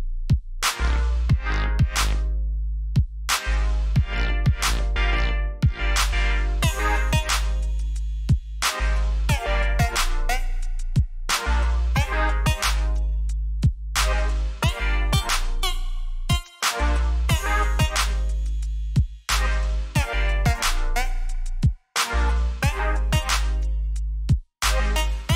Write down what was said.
(no speech)